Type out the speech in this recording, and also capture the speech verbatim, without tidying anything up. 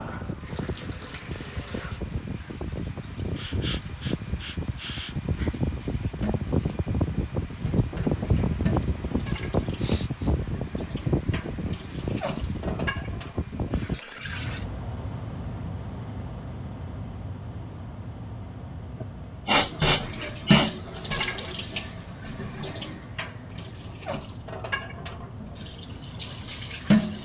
(no speech)